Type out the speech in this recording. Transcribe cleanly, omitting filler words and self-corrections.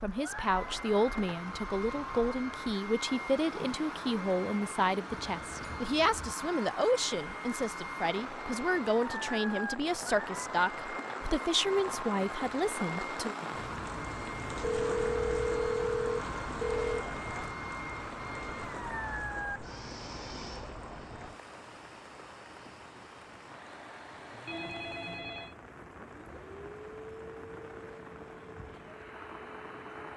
From his pouch, the old man took a little golden key, which he fitted into a keyhole in the side of the chest. But he has to swim in the ocean, insisted Freddie, because we're going to train him to be a circus duck. But the fisherman's wife had listened to...